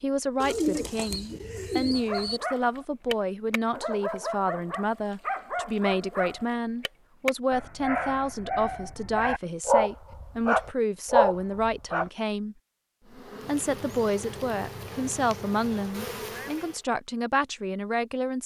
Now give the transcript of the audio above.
He was a right good king, and knew that the love of a boy who would not leave his father and mother to be made a great man was worth 10,000 offers to die for his sake, and would prove so when the right time came, and set the boys at work, himself among them, in constructing a battery in a regular and